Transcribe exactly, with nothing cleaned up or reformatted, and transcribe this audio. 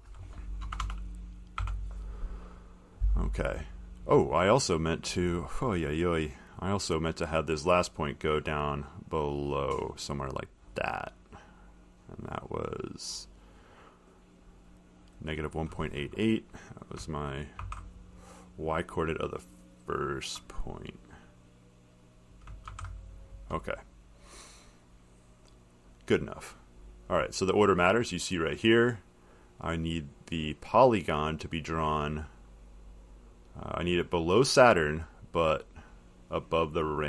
Okay. Oh, I also meant to... Oh, yeah, yeah. I also meant to have this last point go down below, somewhere like that. And that was negative one point eight eight. That was my y-coordinate of the first point. Okay. Good enough. All right, so the order matters. You see right here, I need the polygon to be drawn. Uh, I need it below Saturn, but above the ring.